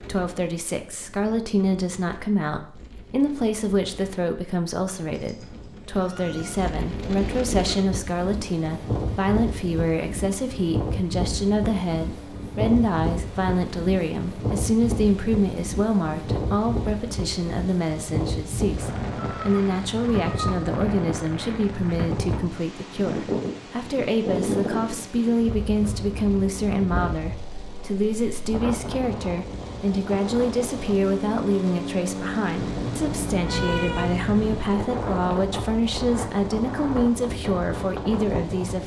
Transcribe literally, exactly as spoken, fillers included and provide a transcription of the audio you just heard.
twelve thirty-six. Scarlatina does not come out, in the place of which the throat becomes ulcerated. twelve thirty-seven. Retrocession of scarlatina, violent fever, excessive heat, congestion of the head, reddened eyes, violent delirium. As soon as the improvement is well marked, all repetition of the medicine should cease, and the natural reaction of the organism should be permitted to complete the cure. After A B U S, the cough speedily begins to become looser and milder, to lose its dubious character, and to gradually disappear without leaving a trace behind, substantiated by the homeopathic law which furnishes identical means of cure for either of these affections.